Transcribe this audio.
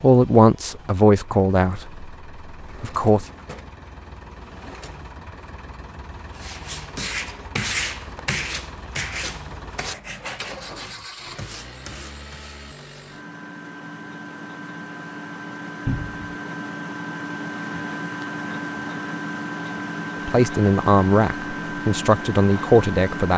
All at once, a voice called out. Of course. Placed in an arm rack, constructed on the quarterdeck for that